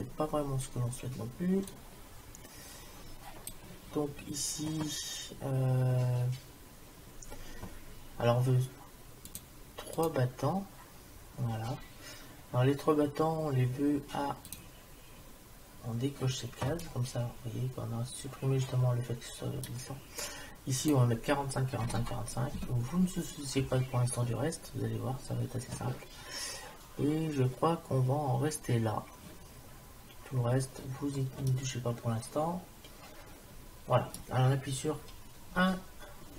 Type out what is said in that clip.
C'est pas vraiment ce que l'on souhaite non plus. Donc ici, alors on veut 3 battants. Voilà. Alors les 3 battants, on les veut à... On décoche cette case, comme ça, vous voyez, on a supprimé justement le fait que ce soit glissant. Ici, on va mettre 45, 45, 45. Vous ne se souciez pas pour l'instant du reste, vous allez voir, ça va être assez simple. Et je crois qu'on va en rester là. Tout le reste, vous n'y touchez pas pour l'instant. Voilà, alors on appuie sur 1